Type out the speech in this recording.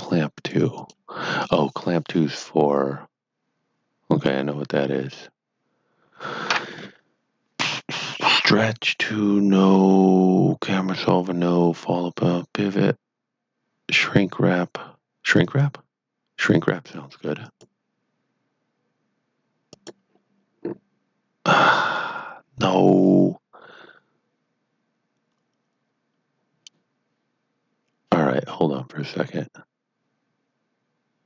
clamp 2? Oh, clamp 2 is for... Okay, I know what that is. Stretch 2, no. Camera solver, no. Follow up, pivot. Shrink wrap. Shrink wrap? Shrink wrap sounds good. No. All right, hold on for a second.